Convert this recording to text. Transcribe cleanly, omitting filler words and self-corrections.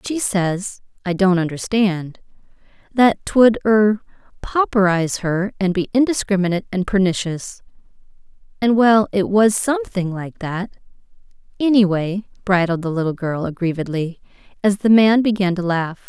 She says, I don't understand, that 'twould pauperize her and be indiscriminate and pernicious. And well, it was something like that. Anyway, bridled the little girl aggrievedly, as the man began to laugh.